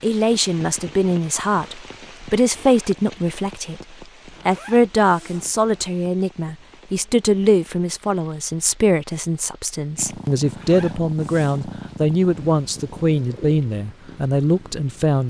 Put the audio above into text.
Elation must have been in his heart, but his face did not reflect it. As for a dark and solitary enigma, he stood aloof from his followers in spirit as in substance. As if dead upon the ground, they knew at once the Queen had been there, and they looked and found